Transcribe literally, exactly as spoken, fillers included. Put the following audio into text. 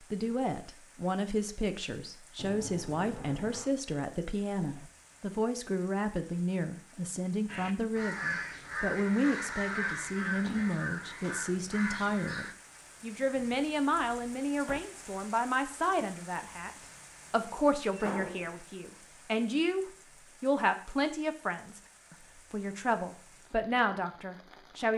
The duet, one of his pictures, shows his wife and her sister at the piano. The voice grew rapidly nearer, ascending from the river, but when we expected to see him emerge, it ceased entirely. You've driven many a mile and many a rainstorm by my side under that hat. Of course you'll bring her here with you. And you, you'll have plenty of friends for your trouble. But now, Doctor, shall we